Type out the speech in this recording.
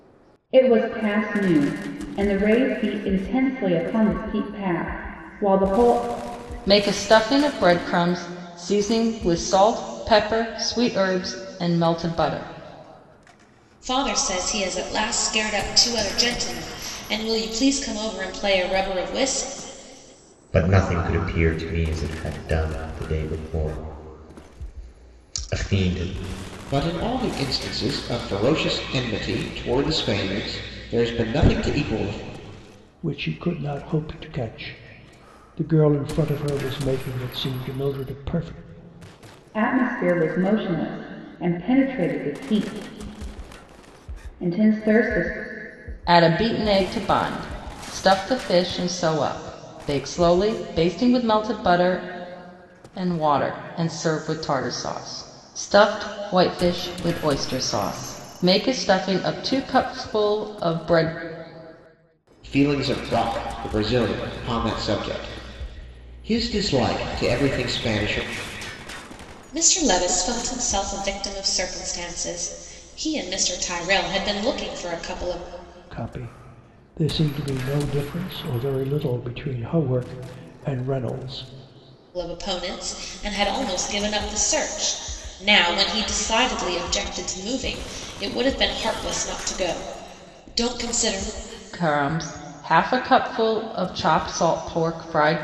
It was past noon, and the rays beat intensely upon the steep path, while the whole... Make a stuffing of breadcrumbs, seasoning with salt, pepper, sweet herbs, and melted butter. Father says he has at last scared up 2 other gentlemen, and will you please come over and play a rubber of whist? But nothing could appear to me as it had done the day before. A fiend. But in all the instances of ferocious enmity toward the Spaniards, there has been nothing to equal it. Which she could not hope to catch. The girl in front of her was making what seemed to Mildred a perfect atmosphere was motionless and penetrated with heat. Intense thirst was... Add a beaten egg to bind. Stuff the fish and sew up. Bake slowly, basting with melted butter and water, and serve with tartar sauce. Stuffed whitefish with oyster sauce. Make a stuffing of 2 cupfuls of bread. Feelings of Rock, the Brazilian, upon that subject. His dislike to everything Spanish. Mr. Levis felt himself a victim of circumstances. He and Mr. Tyrrell had been looking for a couple of... Copy. There seemed to be no difference, or very little, between Haworth and Reynolds. ...of opponents, and had almost given up the search. Now, when he decidedly objected to moving, it would have been heartless not to go. Don't consider... Crumbs, half a cupful of chopped salt pork fried